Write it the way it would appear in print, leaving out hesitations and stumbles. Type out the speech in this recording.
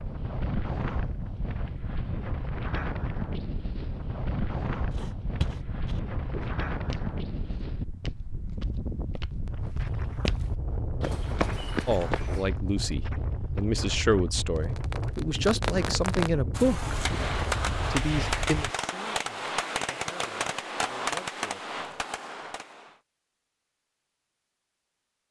Oh, like Lucy in Mrs. Sherwood's story. It was just like something in a book. To be in the